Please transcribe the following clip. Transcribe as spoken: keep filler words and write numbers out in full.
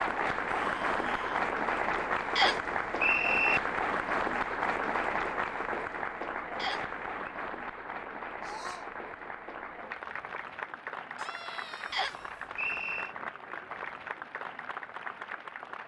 (no speech)